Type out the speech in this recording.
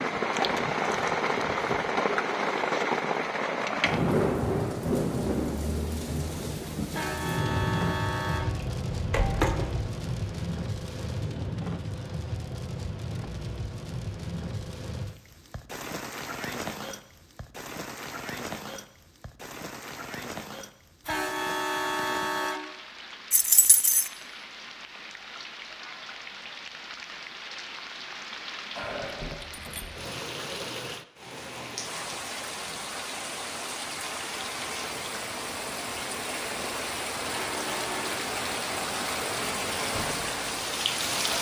(no speech)